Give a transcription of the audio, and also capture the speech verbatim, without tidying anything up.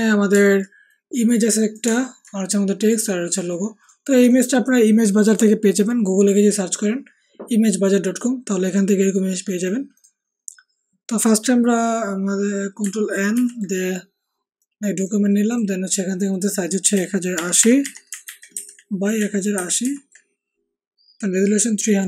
আমাদের ইমেজ আছে একটা, আর হচ্ছে আমাদের টেক্সট আর হচ্ছে লোগো। তো এই ইমেজটা আপনারা ইমেজ বাজার থেকে পেয়ে যাবেন। গুগলে গিয়ে সার্চ করেন ইমেজ বাজার ডট কম, তাহলে এখান থেকে এরকম ইমেজ পেয়ে যাবেন। তো ফার্স্টে আমরা আমাদের কন্ট্রোল এন দিয়ে ডকুমেন্ট নিলাম, দেন হচ্ছে এখান থেকে আমাদের সাইজ হচ্ছে এক হাজার আশি বাই এক হাজার আশি, রেজুলেশন থ্রি